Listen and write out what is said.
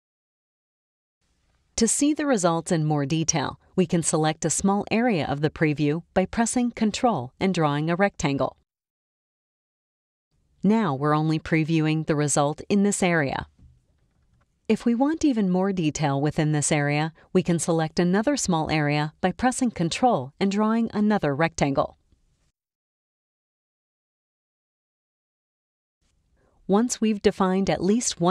To see the results in more detail, we can select a small area of the preview by pressing Ctrl and drawing a rectangle. Now we're only previewing the result in this area. If we want even more detail within this area, we can select another small area by pressing Ctrl and drawing another rectangle. Once we've defined at least one